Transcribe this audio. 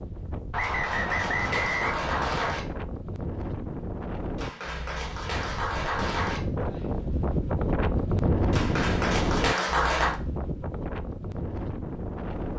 (no speech)